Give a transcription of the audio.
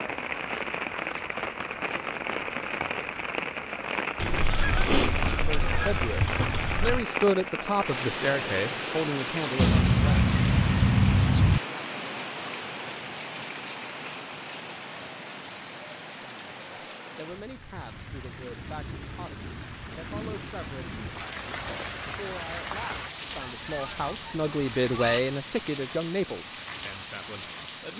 There's the headgear. Larry stood at the top of the staircase, holding the candle above his head. There were many paths through the wood back to the cottages, and I followed several of these before I at last found a small house snugly bid away in a thicket of young maples. And Chaplin,